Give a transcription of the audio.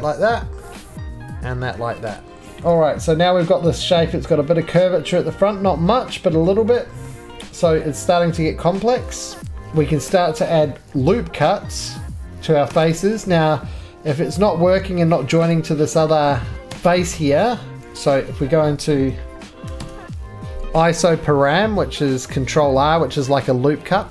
like that, and that like that. Alright, so now we've got this shape. It's got a bit of curvature at the front, not much, but a little bit. So it's starting to get complex. We can start to add loop cuts to our faces. Now, if it's not working and not joining to this other face here, so if we go into isoparam, which is Control R, which is like a loop cut,